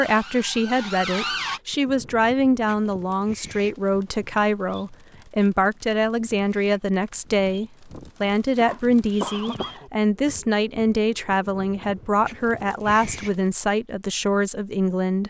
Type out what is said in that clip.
After she had read it, she was driving down the long straight road to Cairo, embarked at Alexandria the next day, landed at Brindisi, and this night and day travelling had brought her at last within sight of the shores of England.